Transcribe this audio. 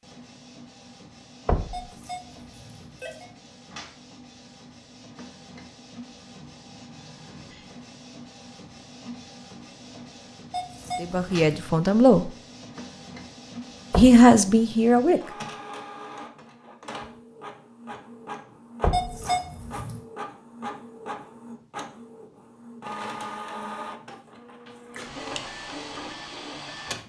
Barrière de Fontainebleau. He has been here a week.